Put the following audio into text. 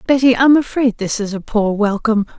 Betty, I'm afraid this is a poor welcome.